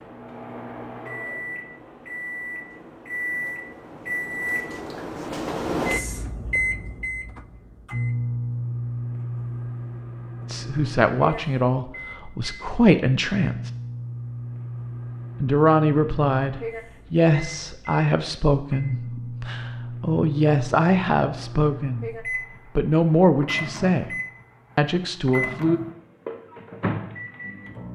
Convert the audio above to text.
who sat watching it all, was quite entranced. Durrani replied, "Yes, I have spoken. Oh, yes, I have spoken." But no more would she say. The magic stool flew